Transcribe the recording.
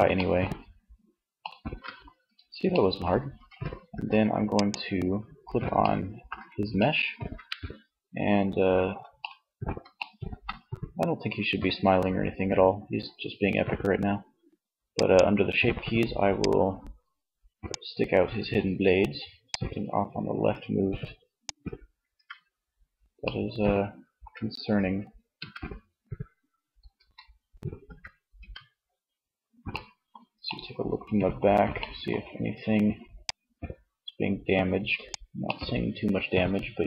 anyway. See, that wasn't hard. And then I'm going to click on his mesh, and I don't think he should be smiling or anything at all. He's just being epic right now. But under the shape keys, I will stick out his hidden blades, something off on the left move. That is concerning. So take a look from the back, see if anything is being damaged. I'm not seeing too much damage, but